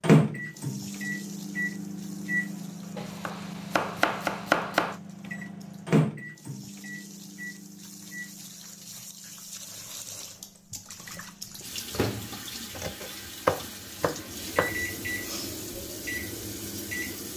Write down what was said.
(no speech)